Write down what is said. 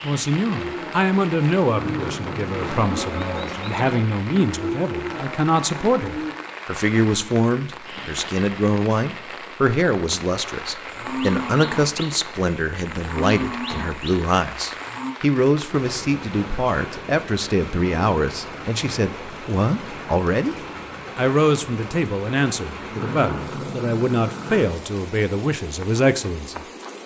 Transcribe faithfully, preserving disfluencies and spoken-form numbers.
Monseigneur, I am under no obligation to give her a promise of marriage, and having no means whatever, I cannot support her. Her figure was formed, her skin had grown white, her hair was lustrous, an unaccustomed splendor had been lighted in her blue eyes. He rose from his seat to depart after a stay of three hours, and she said, "What? Already?" I rose from the table and answered, with a bow, that I would not fail to obey the wishes of His Excellency.